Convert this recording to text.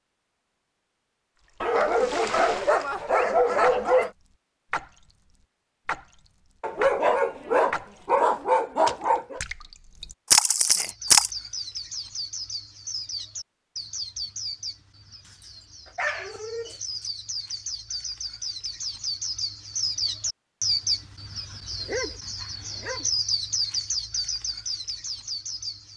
(no speech)